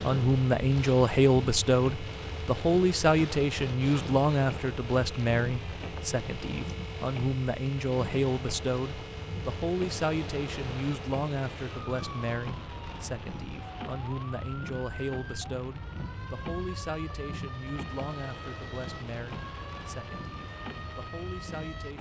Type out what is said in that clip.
on whom the angel hail bestowed, the holy salutation used long after to blessed Mary, second Eve, on whom the angel hail bestowed, the holy salutation used long after to blessed Mary, second Eve, on whom the angel hail bestowed, the holy salutation used long after to blessed Mary, second Eve, the holy salutation